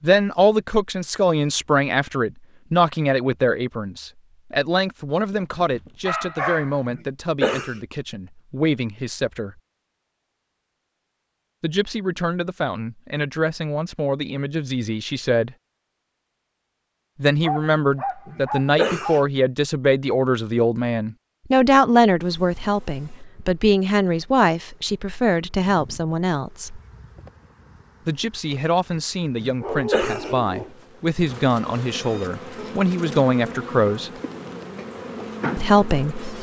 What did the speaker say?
Then all the cooks and scullions sprang after it, knocking at it with their aprons. At length one of them caught it just at the very moment that Tubby entered the kitchen, waving his scepter. The gypsy returned to the fountain, and addressing once more the image of Zizi, she said, Then he remembered that the night before he had disobeyed the orders of the old man. No doubt Leonard was worth helping, but being Henry's wife, she preferred to help someone else. The gypsy had often seen the young prince pass by, with his gun on his shoulder, when he was going after crows. Helping,